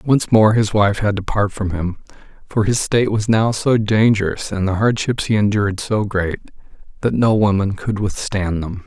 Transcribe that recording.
Once more his wife had to part from him, for his state was now so dangerous and the hardships he endured so great that no woman could withstand them.